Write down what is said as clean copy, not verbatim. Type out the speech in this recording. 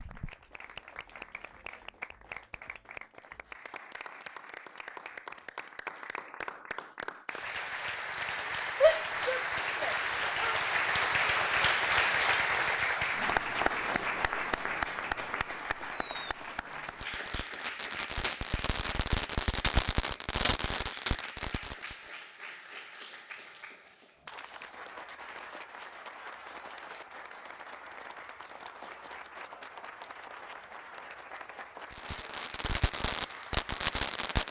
(no speech)